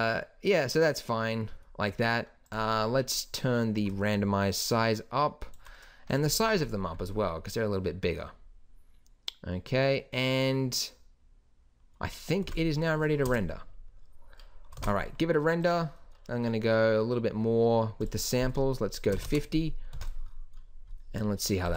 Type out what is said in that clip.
yeah, so that's fine like that. Let's turn the randomized size up and the size of them up as well, because they're a little bit bigger. Okay, and I think it is now ready to render. All right, give it a render. I'm gonna go a little bit more with the samples. Let's go 50, and let's see how that